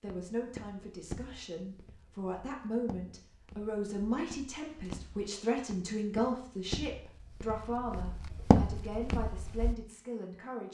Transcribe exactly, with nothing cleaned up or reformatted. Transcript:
There was no time for discussion, for at that moment arose a mighty tempest which threatened to engulf the ship. Drafala, led again by the splendid skill and courage